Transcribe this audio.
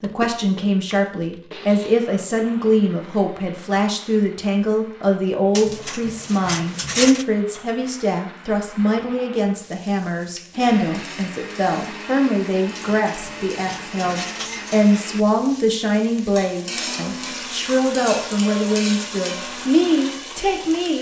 The question came sharply, as if a sudden gleam of hope had flashed through the tangle of the old priest's mind. Winfried's heavy staff thrust mightily against the hammer's handle as it fell. Firmly they grasped the axe-helve, and swung the shining blade. Shrilled out from where the women stood, "Me! Take me!